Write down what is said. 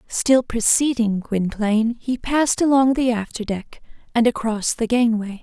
Still preceding Gwynplaine, he passed along the afterdeck and across the gangway.